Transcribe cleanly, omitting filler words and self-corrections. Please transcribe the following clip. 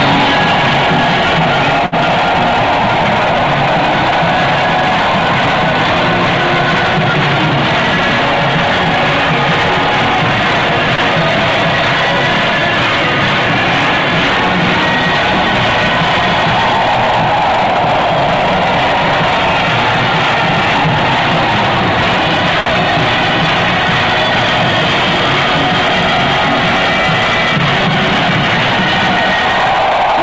(no speech)